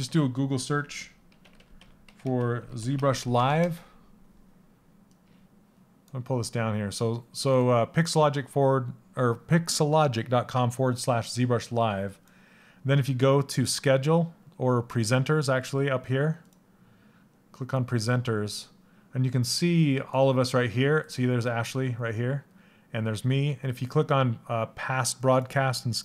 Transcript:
Just do a Google search for ZBrush Live. I'm gonna pull this down here. So pixelogic.com/ZBrush Live. Then if you go to schedule or presenters, actually up here, click on presenters, and you can see all of us right here. See, there's Ashley right here, and there's me. And if you click on past broadcast and